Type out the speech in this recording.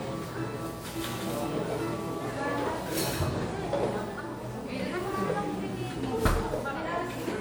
(no speech)